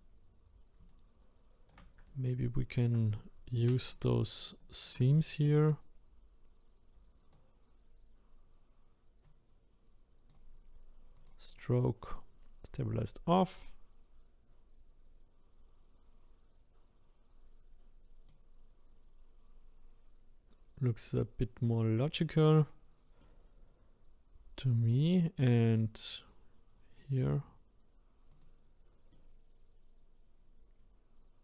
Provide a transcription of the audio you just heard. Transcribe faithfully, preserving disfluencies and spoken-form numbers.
Maybe we can use those seams here. Stroke stabilized off. Looks a bit more logical to me. And here